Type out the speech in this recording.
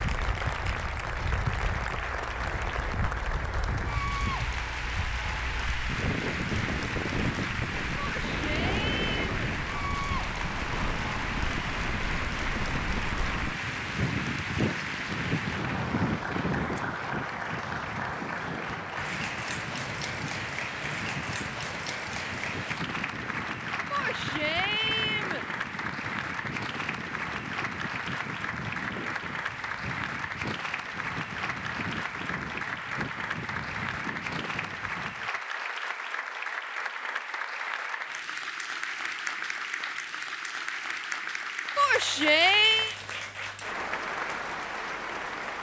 Shame! For shame!